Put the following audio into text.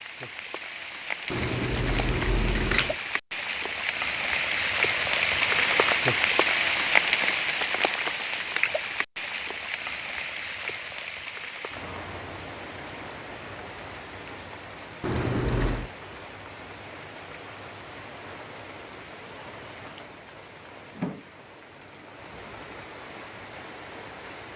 (no speech)